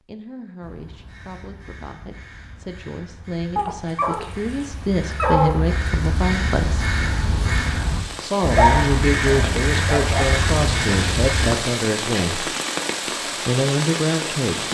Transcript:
In her hurry, she probably forgot it, said Joyce, laying it beside the curious disc they had raked from the fireplace. Solomon, your big rooster, was perched on a crossbeam, head tucked under his wing, in an underground cage.